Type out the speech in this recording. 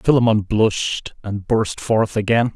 Philemon blushed and burst forth again.